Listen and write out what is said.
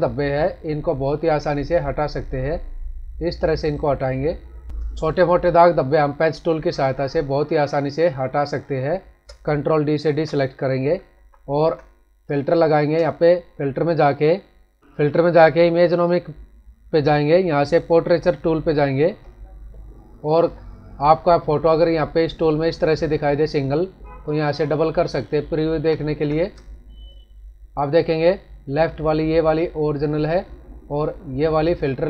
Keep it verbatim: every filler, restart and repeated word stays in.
धब्बे हैं इनको बहुत ही आसानी से हटा सकते हैं। इस तरह से इनको हटाएंगे। छोटे मोटे दाग धब्बे हम पेंच टूल की सहायता से बहुत ही आसानी से हटा सकते हैं। कंट्रोल डी से डी सेलेक्ट करेंगे और फ़िल्टर लगाएंगे। यहाँ पे फ़िल्टर में जाके फ़िल्टर में जाके इमेजनोमिक पे जाएंगे। यहाँ से पोर्ट्रेचर टूल पे जाएंगे और आपका फ़ोटो अगर यहाँ पे इस टूल में इस तरह से दिखाई दे सिंगल, तो यहाँ से डबल कर सकते हैं प्रीव्यू देखने के लिए। आप देखेंगे लेफ़्ट वाली ये वाली ओरिजिनल है और ये वाली फ़िल्टर